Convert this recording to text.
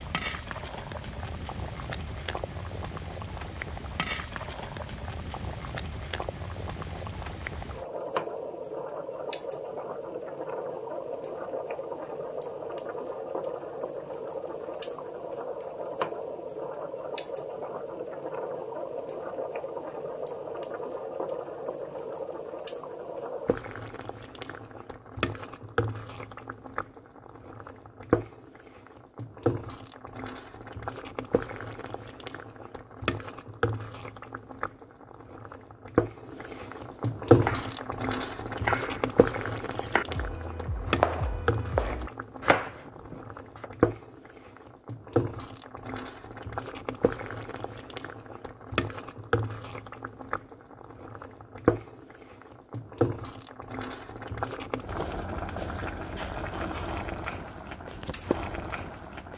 (no speech)